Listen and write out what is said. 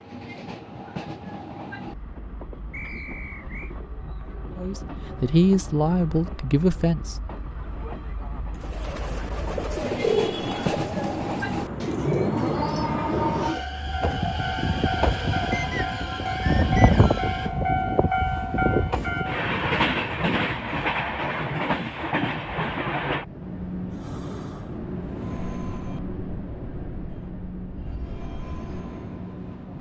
Knows that he is liable to give offense.